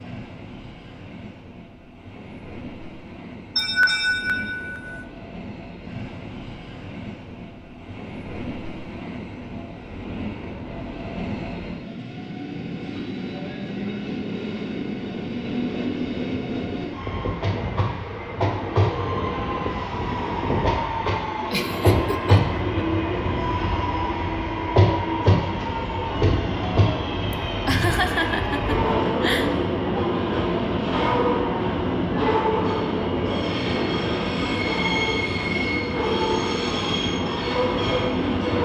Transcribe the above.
(no speech)